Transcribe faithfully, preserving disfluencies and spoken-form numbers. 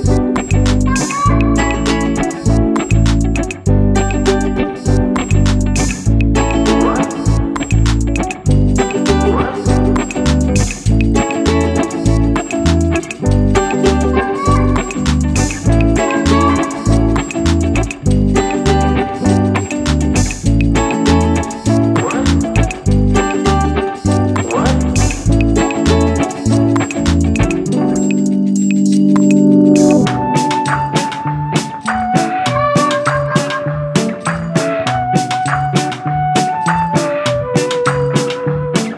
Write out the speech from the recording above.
(no speech)